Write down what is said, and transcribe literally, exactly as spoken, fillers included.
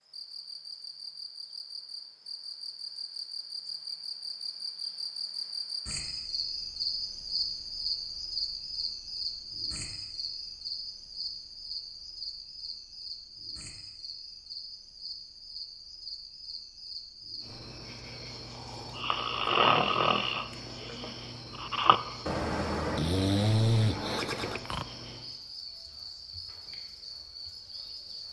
(no speech)